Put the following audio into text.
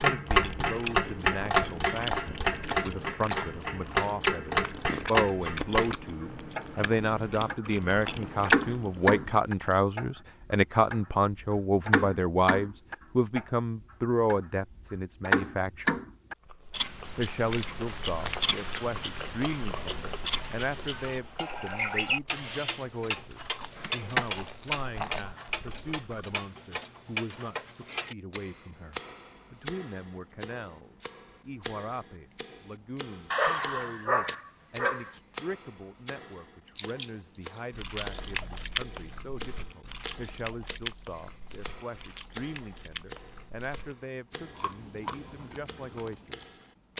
could have been clothed in national fashion, with a frontlet of macaw feathers, bow and blow-tube. Have they not adopted the American costume of white cotton trousers and a cotton poncho woven by their wives, who have become thorough adepts in its manufacture? Their shell is still soft, their flesh extremely tender, and after they have cooked them, they eat them just like oysters. Iha was flying aft, pursued by the monster, who was not 6 feet away from her. Between them were canals, ihuarapes, lagoons, temporary lakes, and an inextricable network which renders the hydrography of this country so difficult. Their shell is still soft, their flesh extremely tender, and after they have cooked them, they eat them just like oysters.